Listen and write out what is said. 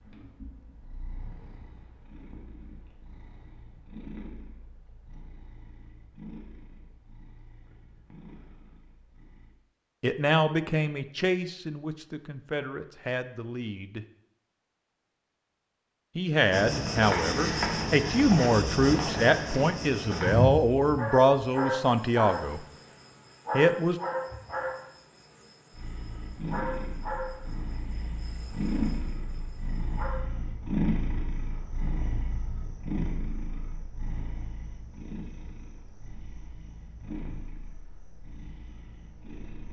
It now became a chase in which the Confederates had the lead. He had, however, a few more troops at Point Isabel or Brazos Santiago. It was